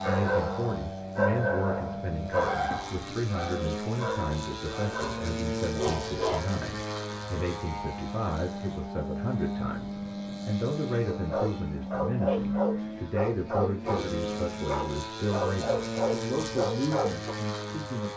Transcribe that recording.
By 1840, men's work in spinning cotton was 320 times as effective as in 1769. In 1855, it was 700 times. And though the rate of improvement is diminishing, today the productivity of such labor is still great. The local movement in speaking of